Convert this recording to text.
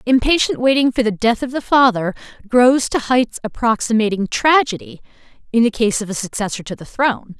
Impatient waiting for the death of the father grows to heights approximating tragedy in the case of a successor to the throne.